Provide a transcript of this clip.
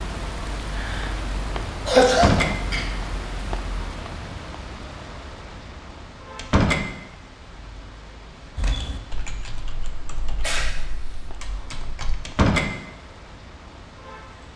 (no speech)